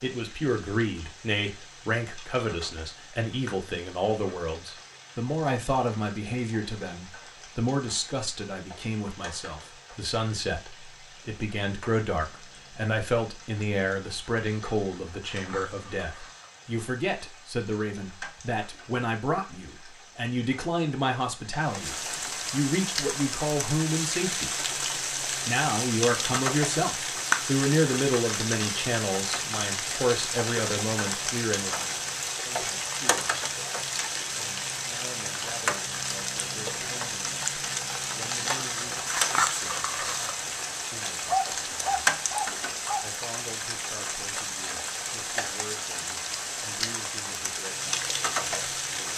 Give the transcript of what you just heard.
It was pure greed, nay, rank covetousness, an evil thing in all the worlds. The more I thought of my behavior to them, the more disgusted I became with myself. The sun set. It began to grow dark, and I felt in the air the spreading cold of the chamber of death. "You forget," said the raven, "that when I brought you, and you declined my hospitality, you reached what we call home in safety. Now you are come of yourself." We were near the middle of the many channels, my course every other moment clearing light.